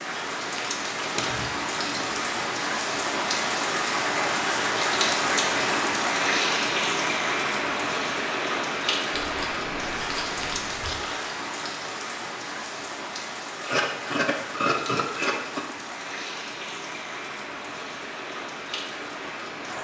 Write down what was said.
(no speech)